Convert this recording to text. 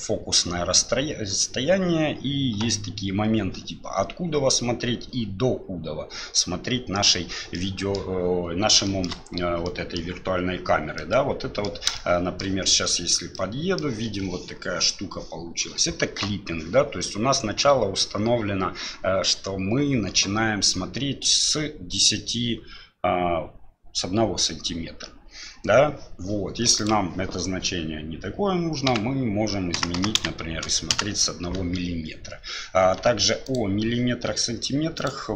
фокусное расстояние, и есть такие моменты типа откуда смотреть и докуда смотреть нашему вот этой виртуальной камеры, да, вот это вот, например, сейчас если подъеду, видим, вот такая штука получилась. Это клиппинг, да, то есть у нас сначала установлено, что мы начинаем смотреть с 1 сантиметра. Да, вот, если нам это значение не такое нужно, мы можем изменить, например, и смотреть с 1 миллиметра. Также о миллиметрах, сантиметрах